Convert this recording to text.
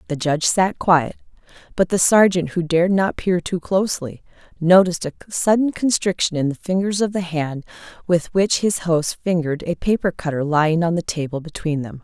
The judge sat quiet, but the sergeant, who dared not peer too closely, noticed a sudden constriction in the fingers of the hand with which his host fingered a paper cutter lying on the table between them.